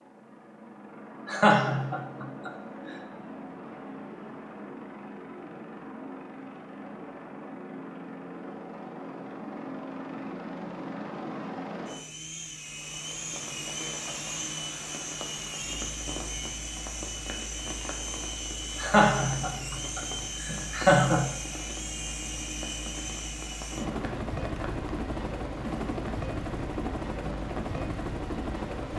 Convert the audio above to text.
(no speech)